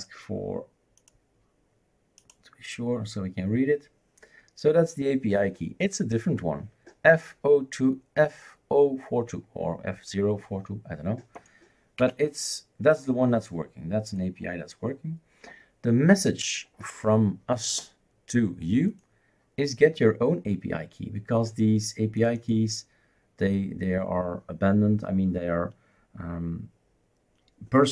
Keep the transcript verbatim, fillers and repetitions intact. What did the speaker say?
for to be sure so we can read it. So that's the A P I key. It's a different one. F zero two F zero four two or F zero four two, I don't know. But it's that's the one that's working. That's an A P I that's working. The message from us to you is get your own A P I key, because these A P I keys, they they are abandoned. I mean, they are um, personal.